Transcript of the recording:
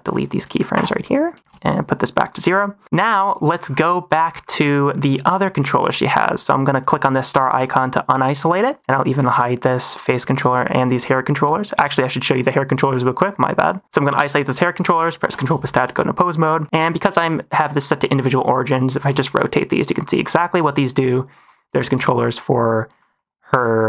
delete these keyframes right here and put this back to 0. Now let's go back to the other controller she has. So I'm going to click on this star icon to unisolate it, and I'll even hide this face controller and these hair controllers. Actually, I should show you the hair controllers real quick, my bad. So I'm going to isolate those hair controllers, press Control plus Tab to go into pose mode. And because I have this set to individual origins, if I just rotate these, you can see exactly what these do. There's controllers for her